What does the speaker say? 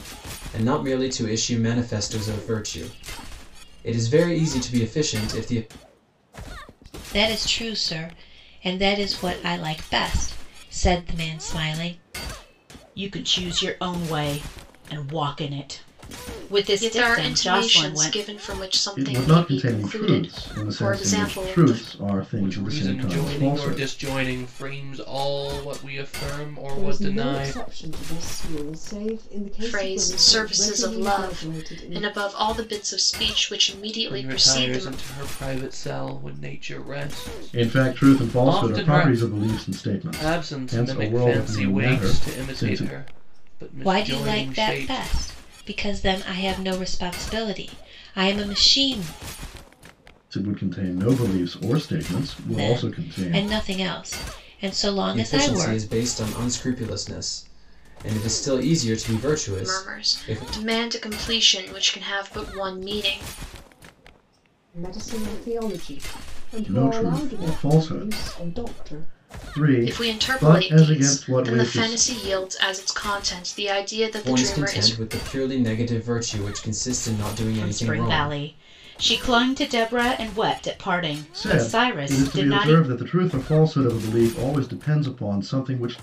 and not merely to issue manifestos of virtue. It is very easy to be efficient if the... That is true, sir, and that is what I like best, said the man, smiling. You can choose your own way and walk in it. With this dictum, Jocelyn went... given from which something would not contain truths, in the sense in which truths are things of the same kind as joining or disjoining frames all what we affirm or what deny. Phrase, services of love, and above all the bits of speech which immediately precede them. Into her private cell when nature rests. In fact, truth and falsehood are properties of beliefs and statements. Absence mimic fancy ways to imitate her. Why do you like that best? Because then I have no responsibility. I am a machine. It would contain no beliefs or statements, will also contain... and nothing else. And so long as I work... Efficiency is based on unscrupulousness, and it is still easier to be virtuous... Murmurs. Demand a completion which can have but one meaning. Medicine and theology. And no truth or falsehood. And doctor. 3. If we interpolate these, then the fantasy yields as its content the idea that the dreamer is content with the purely negative virtue which consists in not doing anything wrong. Valley. She clung to Deborah and wept at parting. But Cyrus did not... It is to be observed that the truth or falsehood of a belief always depends upon something which